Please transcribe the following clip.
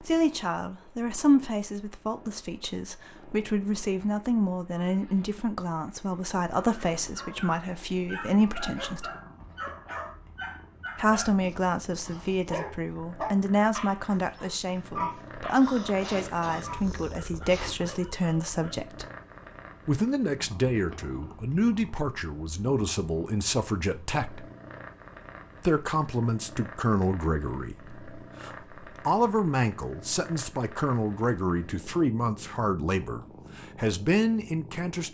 Silly child, there are some faces with faultless features which would receive nothing more than an indifferent glance, while beside other faces which might have few, if any, pretensions to cast on me a glance of severe disapproval, and denounce my conduct as shameful. But Uncle Jay-Jay's eyes twinkled as he dexterously turned the subject. Within the next day or two, a new departure was noticeable in suffragette tactics. Their compliments to Colonel Gregory. Oliver Mankell, sentenced by Colonel Gregory to 3 months' hard labor, has been in Canterstone